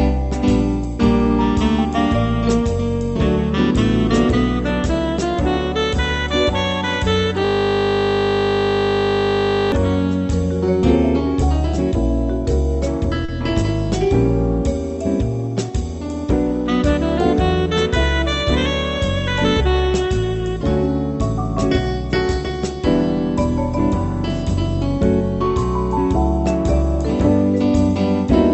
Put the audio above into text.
(no speech)